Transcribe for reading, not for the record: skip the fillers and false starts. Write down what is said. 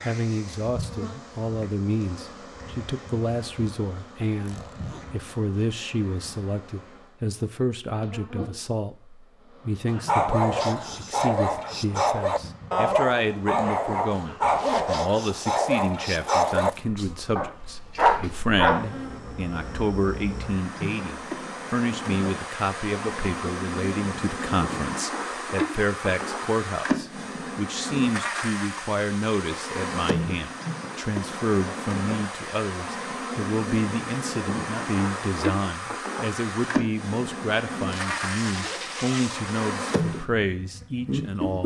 Having exhausted all other means, she took the last resort, and, if for this she was selected as the first object of assault, methinks the punishment exceedeth the offense. After I had written the foregoing, and all the succeeding chapters on kindred subjects, a friend, in October 1880, furnished me with a copy of a paper relating to the conference at Fairfax Courthouse, which seems to require notice at my hand, transferred from me to others. It will be the incident, not the design, as it would be most gratifying to me only to notice and praise each and all